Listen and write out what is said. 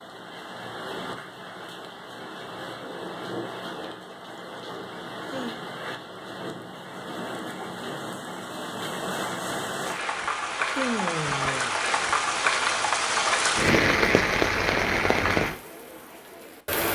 (no speech)